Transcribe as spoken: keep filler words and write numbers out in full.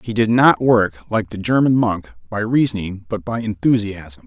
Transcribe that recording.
He did not work like the German monk by reasoning, but by enthusiasm.